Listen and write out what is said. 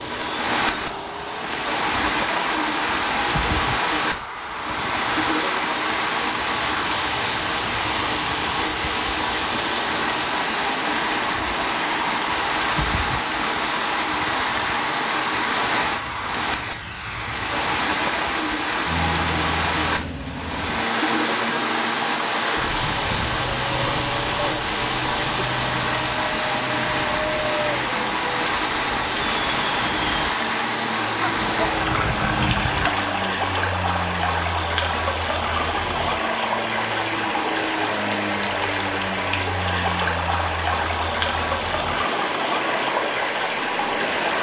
(no speech)